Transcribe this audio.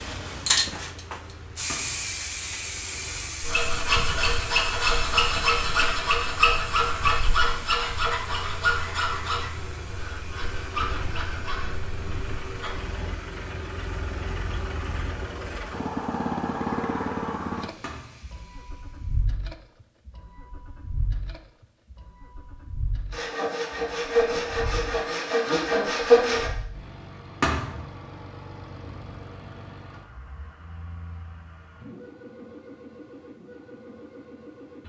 (no speech)